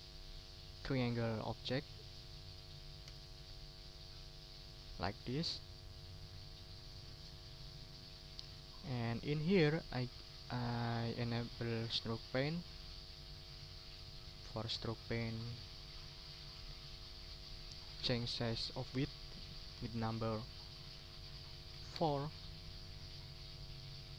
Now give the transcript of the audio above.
triangle object like this, and in here I enable stroke paint. For stroke paint, change size of width with number 4,